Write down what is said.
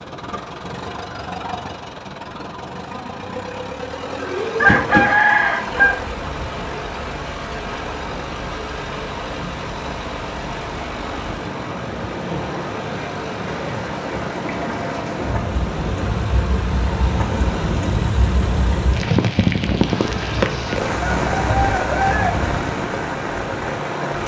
(no speech)